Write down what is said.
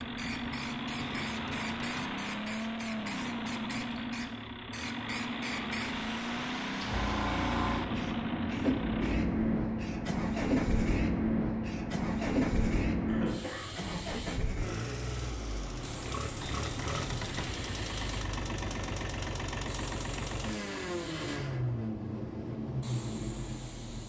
(no speech)